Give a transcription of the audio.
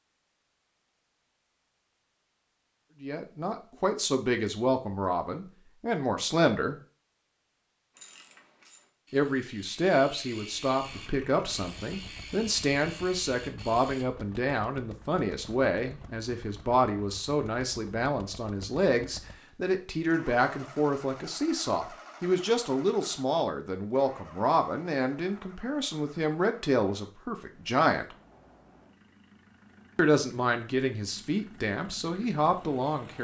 Yet not quite so big as Welcome Robin, and more slender. Every few steps he would stop to pick up something, then stand for a second bobbing up and down in the funniest way, as if his body was so nicely balanced on his legs that it teetered back and forth like a see-saw. He was just a little smaller than Welcome Robin, and in comparison with him Redtail was a perfect giant. Peter doesn't mind getting his feet damp, so he hopped along carefully.